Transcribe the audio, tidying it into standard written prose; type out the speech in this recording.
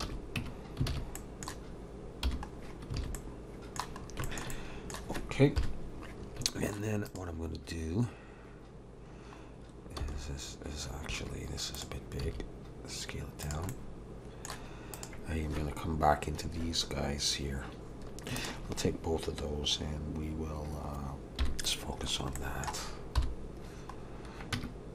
Okay, and then what I'm going to do is this is a bit big. Let's scale it down. I am going to come back into these guys here. We'll take both of those and we will just focus on that.